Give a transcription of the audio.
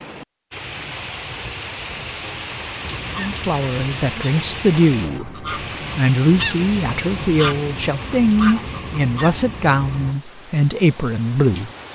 Flower that drinks the dew, and Lucy at her wheel shall sing in russet gown and apron blue.